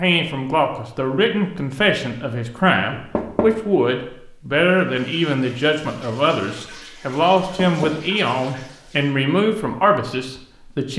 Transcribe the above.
Payne from Glaucus the written confession of his crime, which would, better than even the judgment of others, have lost him with Eon and removed from Arbaces the